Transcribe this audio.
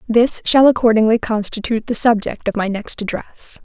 This shall accordingly constitute the subject of my next address.